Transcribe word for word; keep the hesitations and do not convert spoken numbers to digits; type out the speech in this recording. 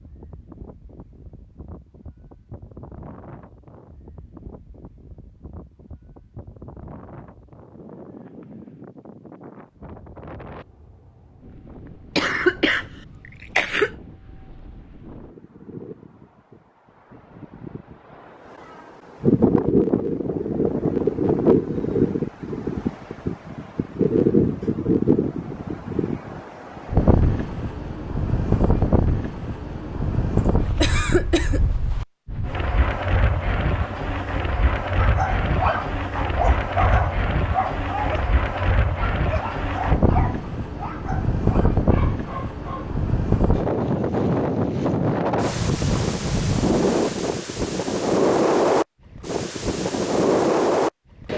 (no speech)